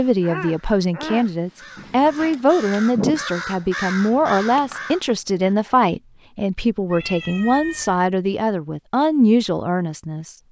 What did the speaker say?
of the opposing candidates, every voter in the district had become more or less interested in the fight, and people were taking one side or the other with unusual earnestness.